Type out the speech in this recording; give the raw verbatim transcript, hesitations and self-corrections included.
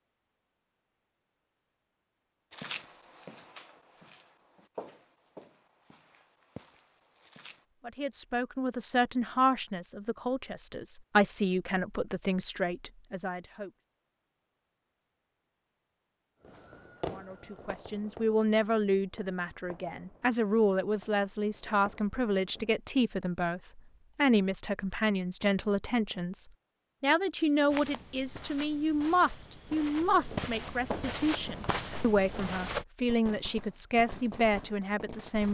But he had spoken with a certain harshness of the Colchesters. "I see you cannot put the thing straight, as I had hoped. One or two questions, we will never allude to the matter again." As a rule, it was Leslie's task and privilege to get tea for them both. Annie missed her companion's gentle attentions. "Now that you know what it is to me, you must, you must make restitution." Away from her, feeling that she could scarcely bear to inhabit the same